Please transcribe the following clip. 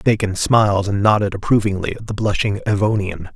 Dakin smiled and nodded approvingly at the blushing Evonian.